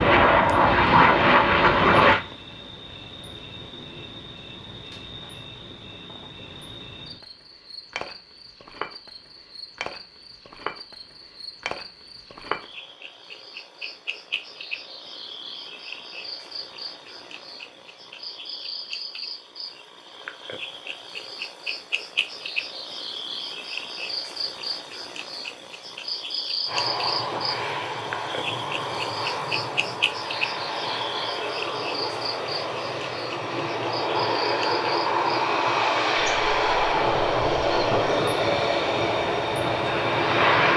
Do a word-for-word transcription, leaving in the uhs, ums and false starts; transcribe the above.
(no speech)